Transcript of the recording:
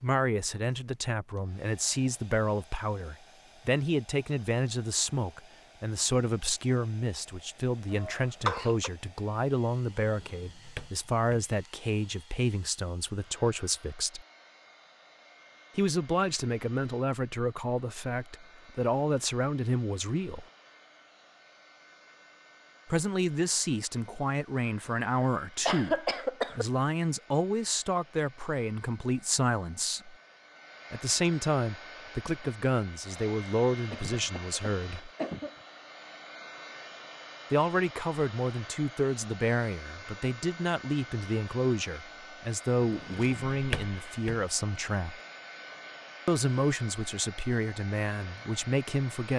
Marius had entered the tap room and had seized the barrel of powder. Then he had taken advantage of the smoke and the sort of obscure mist which filled the entrenched enclosure to glide along the barricade as far as that cage of paving stones where the torch was fixed. He was obliged to make a mental effort to recall the fact that all that surrounded him was real. Presently this ceased and quiet reigned for an hour or two, as lions always stalked their prey in complete silence. At the same time, the click of guns as they were lowered into position was heard. They already covered more than 2/3 of the barrier, but they did not leap into the enclosure, as though wavering in the fear of some trap. Those emotions which are superior to man, which make him forget